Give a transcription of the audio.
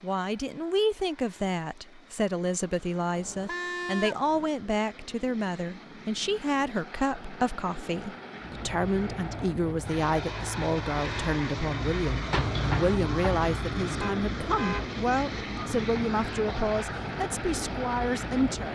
"Why didn't we think of that?" said Elizabeth Eliza, and they all went back to their mother, and she had her cup of coffee. Determined and eager was the eye that the small girl turned upon William, and William realised that his time had come. "Well," said William after a pause, "let's be squires in turn."